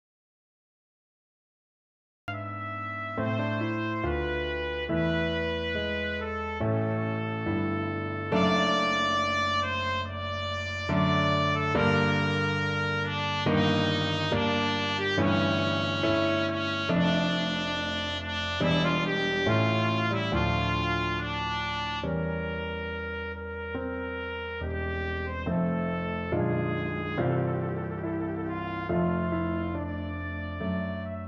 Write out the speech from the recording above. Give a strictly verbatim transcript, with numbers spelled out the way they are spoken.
(no speech)